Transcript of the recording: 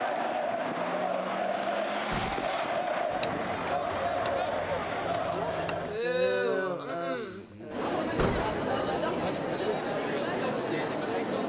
Boo. Boo. Mm-mm.